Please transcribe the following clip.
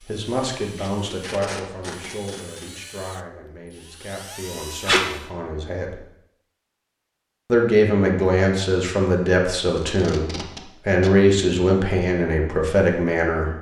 His musket bounced a trifle from his shoulder at each stride and made his cap feel uncertain upon his head. Mother gave him a glance as from the depths of a tomb, and raised his limp hand in a prophetic manner.